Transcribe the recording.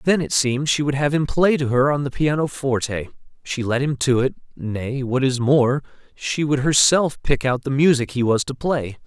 Then it seemed she would have him play to her on the pianoforte. She led him to it, nay, what is more, she would herself pick out the music he was to play.